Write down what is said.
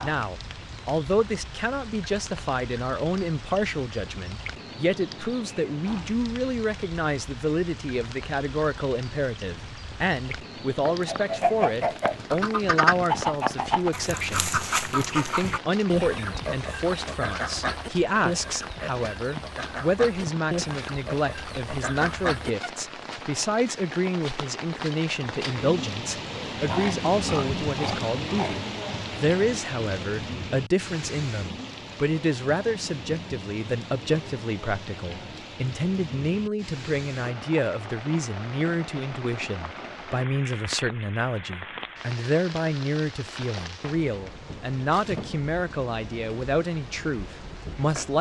Now, although this cannot be justified in our own impartial judgment, yet it proves that we do really recognize the validity of the categorical imperative, and, with all respect for it, only allow ourselves a few exceptions, which we think unimportant and forced from us. He asks, however, whether his maxim of neglect of his natural gifts, besides agreeing with his inclination to indulgence, agrees also with what is called duty. There is, however, a difference in them, but it is rather subjectively than objectively practical, intended namely to bring an idea of the reason nearer to intuition, by means of a certain analogy, and thereby nearer to feeling. Real, and not a chimerical idea without any truth, must